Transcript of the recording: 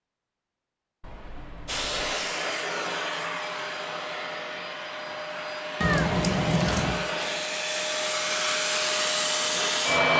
(no speech)